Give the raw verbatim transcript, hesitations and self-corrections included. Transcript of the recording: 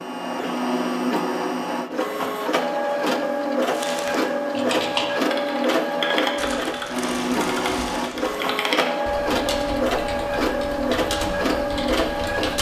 (no speech)